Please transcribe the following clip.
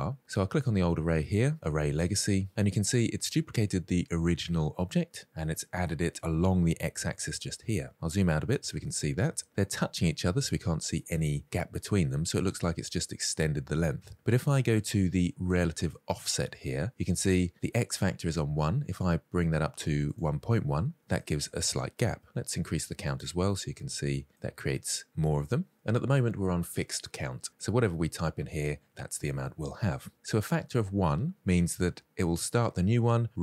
So I'll click on the old array here, array legacy, and you can see it's duplicated the original object and it's added it along the x-axis just here. I'll zoom out a bit so we can see that. They're touching each other so we can't see any gap between them, so it looks like it's just extended the length. But if I go to the relative offset here, you can see the x factor is on 1. If I bring that up to 1.1, that gives a slight gap. Let's increase the count as well so you can see that creates more of them. And at the moment we're on fixed count. So whatever we type in here, that's the amount we'll have. So a factor of 1 means that it will start the new one,